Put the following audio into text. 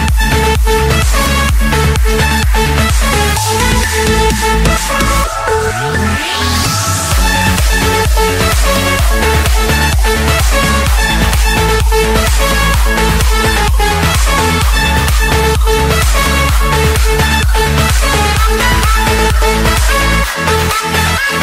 (no speech)